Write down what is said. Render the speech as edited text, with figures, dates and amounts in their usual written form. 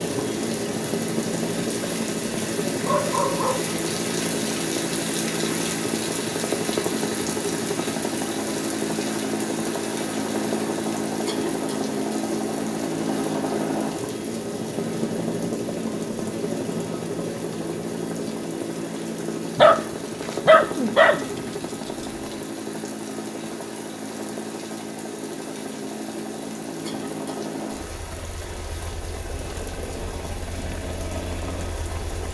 (no speech)